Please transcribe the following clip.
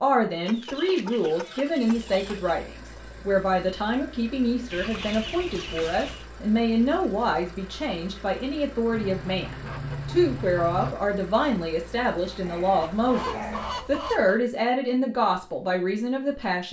are then 3 rules given in the sacred writings, whereby the time of keeping Easter has been appointed for us, and may in no wise be changed by any authority of man, 2 whereof are divinely established in the law of Moses. The 3rd is added in the Gospel by reason of the passion